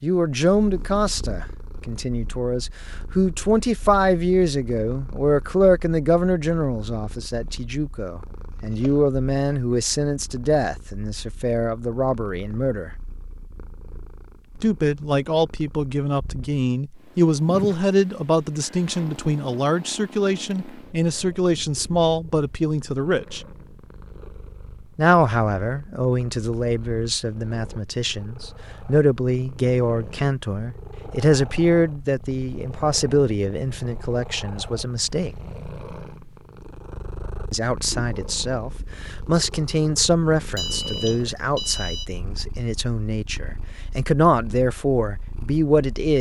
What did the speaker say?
You are Joam da Costa, continued Torres, who 25 years ago were a clerk in the Governor-General's office at Tijuco, and you are the man who was sentenced to death in this affair of the robbery and murder. Stupid, like all people given up to gain, he was muddle-headed about the distinction between a large circulation and a circulation small but appealing to the rich. Now, however, owing to the labors of the mathematicians, notably Georg Cantor, it has appeared that the impossibility of infinite collections was a mistake. Outside itself must contain some reference to those outside things in its own nature, and could not, therefore, be what it is